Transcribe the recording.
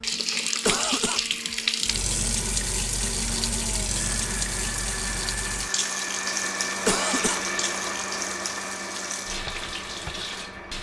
(no speech)